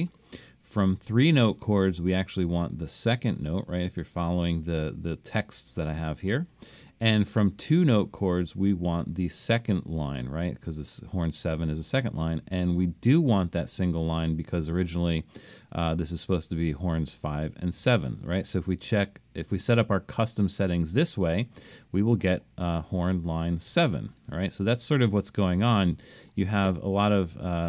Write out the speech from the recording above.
From 3-note chords, we actually want the second note, right? If you're following the texts that I have here. And from 2-note chords, we want the second line, right? Because this horn 7 is a second line. And we do want that single line because originally this is supposed to be horns 5 and 7, right? So if we set up our custom settings this way, we will get horn line 7, right? So that's sort of what's going on. You have a lot of